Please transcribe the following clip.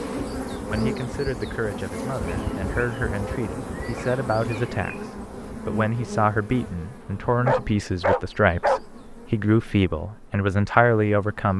When he considered the courage of his mother, and heard her entreaty, he set about his attacks. But when he saw her beaten, and torn to pieces with the stripes, he grew feeble, and was entirely overcome